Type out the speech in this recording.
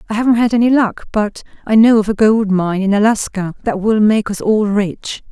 I haven't had any luck, but I know of a gold mine in Alaska that will make us all rich.